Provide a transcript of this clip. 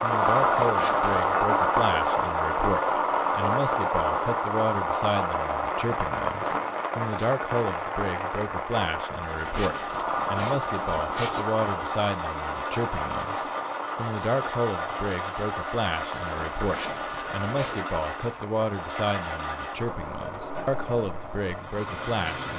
In the dark cold spring broke a flash on the report, and a musket ball cut the water beside them with a chirping noise. From the dark hull of the brig broke a flash and a report, and a musket ball cut the water beside them with a chirping noise. From the dark hull of the brig broke a flash and a report, and a musket ball cut the water beside them with a chirping noise. The dark hull of the brig broke a flash